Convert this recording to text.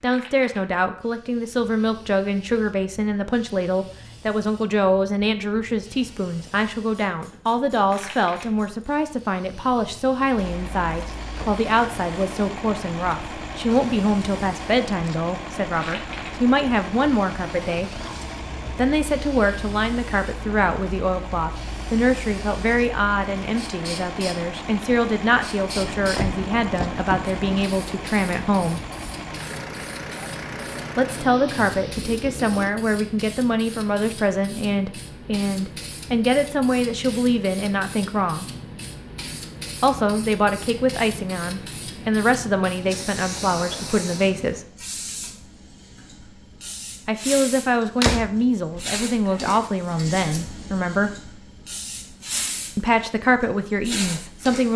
Downstairs, no doubt, collecting the silver milk jug and sugar basin and the punch ladle that was Uncle Joe's and Aunt Jerusha's teaspoons, I shall go down. All the dolls felt and were surprised to find it polished so highly inside, while the outside was so coarse and rough. She won't be home till past bedtime, though, said Robert. We might have one more carpet day. Then they set to work to line the carpet throughout with the oilcloth. The nursery felt very odd and empty without the others, and Cyril did not feel so sure as he had done about their being able to cram at home. Let's tell the carpet to take us somewhere where we can get the money for Mother's present and get it some way that she'll believe in and not think wrong. Also, they bought a cake with icing on, and the rest of the money they spent on flowers to put in the vases. I feel as if I was going to have measles. Everything looked awfully wrong then, remember? And patch the carpet with your Eatons. Something